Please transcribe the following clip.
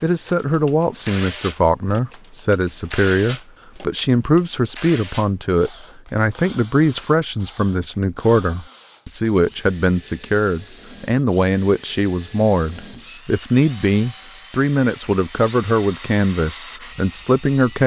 "It has set her to waltzing, Mr. Faulkner," said his superior, "but she improves her speed upon to it, and I think the breeze freshens from this new quarter," the sea witch had been secured, and the way in which she was moored. If need be, 3 minutes would have covered her with canvas, and slipping her